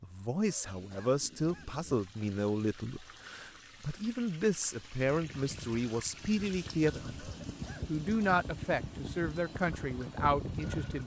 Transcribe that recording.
The voice, however, still puzzled me no little. But even this apparent mystery was speedily cleared up. Who do not affect to serve their country without interested